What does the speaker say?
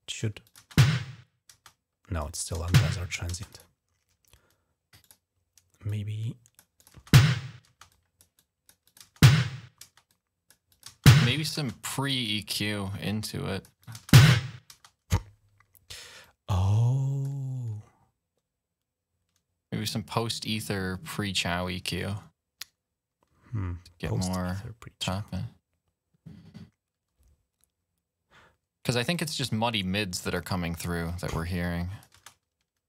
It should. No, it's still on desert transient. Maybe some pre-EQ into it. Oh. Maybe some post-ether pre-chow EQ. Get more topping. Because I think it's just muddy mids that are coming through that we're hearing.